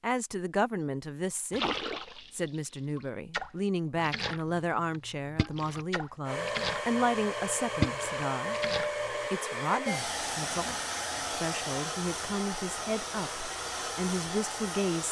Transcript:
as to the government of this city," said Mr. Newberry, leaning back in a leather armchair at the Mausoleum Club and lighting a second cigar. "It's rotten, that's all." Threshold, who had come with his head up and his wistful gaze